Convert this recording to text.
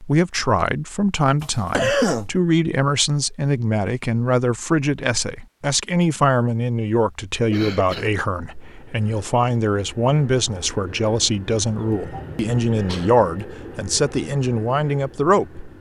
We have tried, from time to time, to read Emerson's enigmatic and rather frigid essay. Ask any fireman in New York to tell you about Ahern, and you'll find there is one business where jealousy doesn't rule. The engine in the yard and set the engine winding up the rope.